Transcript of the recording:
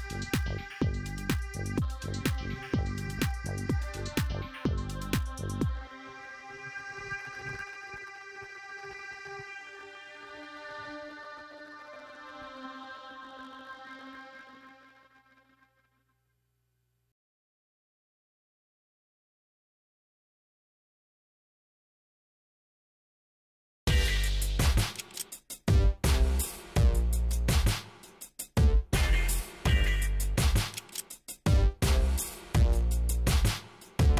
(no speech)